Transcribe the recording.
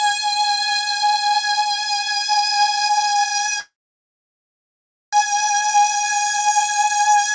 (no speech)